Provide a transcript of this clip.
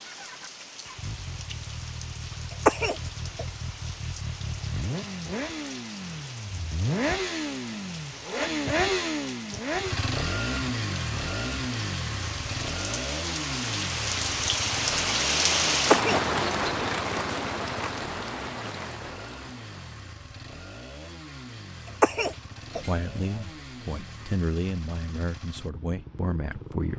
Quietly, quite tenderly, in my American sort of way, pour a map for your